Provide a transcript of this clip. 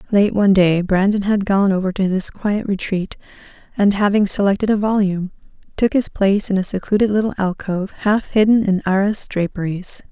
Late one day, Brandon had gone over to this quiet retreat, and having selected a volume, took his place in a secluded little alcove half hidden in arras draperies.